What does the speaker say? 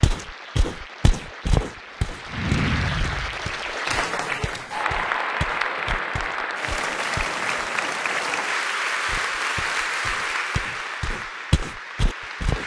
(no speech)